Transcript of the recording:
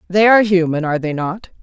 They are human, are they not?